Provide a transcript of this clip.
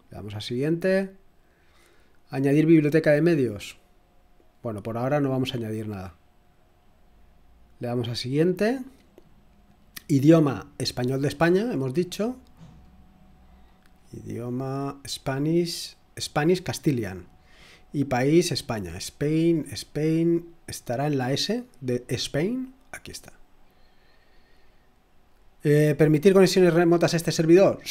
Le damos a siguiente. Añadir biblioteca de medios. Bueno, por ahora no vamos a añadir nada. Le damos a siguiente. Idioma español de España, hemos dicho. Idioma Spanish Castilian. Y país España. Spain estará en la S de Spain. Aquí está. ¿Permitir conexiones remotas a este servidor?